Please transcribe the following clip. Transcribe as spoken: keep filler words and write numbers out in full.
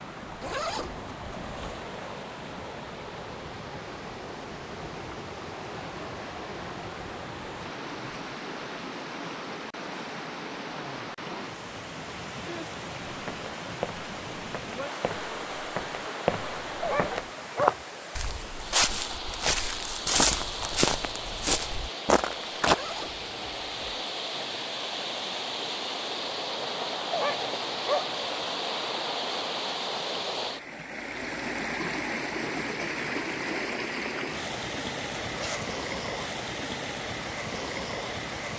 (no speech)